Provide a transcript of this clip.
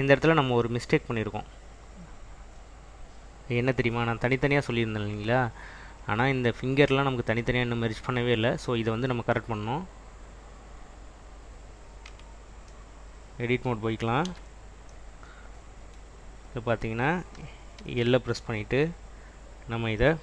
இந்த இடத்துல நம்ம ஒரு மிஸ்டேக் பண்ணியிருக்கோம். என்ன தெரியுமா, நான் தனித்தனியாக சொல்லியிருந்தேன் இல்லைங்களா, ஆனால் இந்த ஃபிங்கர்லாம் நமக்கு தனித்தனியாக இன்னும் மெர்ஜ் பண்ணவே இல்லை. ஸோ இதை வந்து நம்ம கரெக்ட் பண்ணணும். எடிட் மோட் போய்க்கலாம். இது பார்த்தீங்கன்னா எல்லை ப்ரெஸ் பண்ணிவிட்டு நம்ம இதை